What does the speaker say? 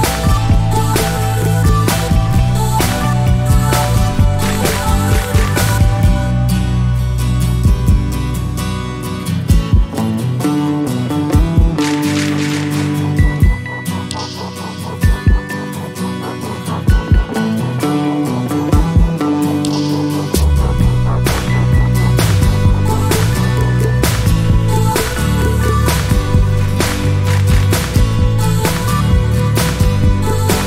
(no speech)